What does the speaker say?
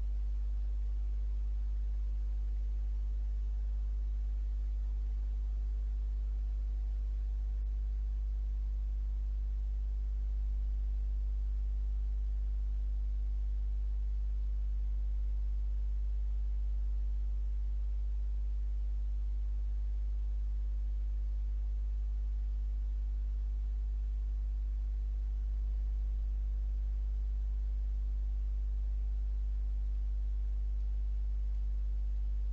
(no speech)